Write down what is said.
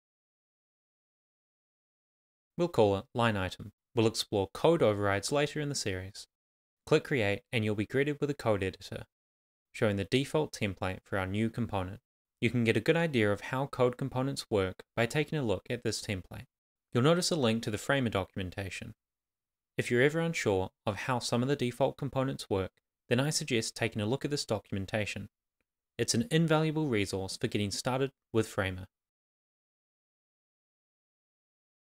We'll call it line item. We'll explore code overrides later in the series. Click Create and you'll be greeted with a code editor, showing the default template for our new component. You can get a good idea of how code components work by taking a look at this template. You'll notice a link to the Framer documentation. If you're ever unsure of how some of the default components work, then I suggest taking a look at this documentation. It's an invaluable resource for getting started with Framer.